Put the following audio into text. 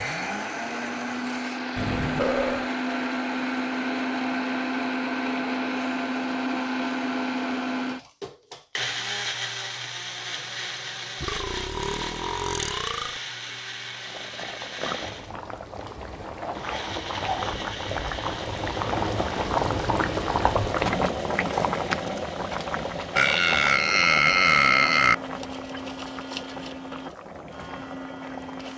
(no speech)